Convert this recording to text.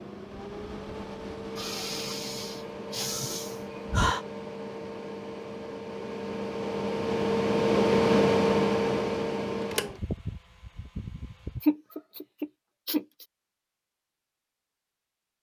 (no speech)